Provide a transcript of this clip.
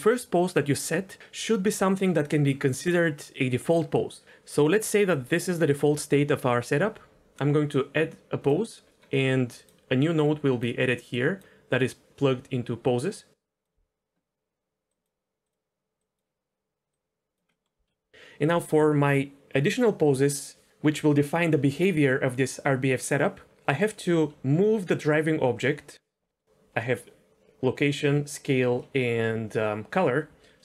First post that you set should be something that can be considered a default post. So let's say that this is the default state of our setup. I'm going to add a pose and a new node will be added here that is plugged into poses. And now for my additional poses, which will define the behavior of this RBF setup, I have to move the driving object. I have location, scale, and color.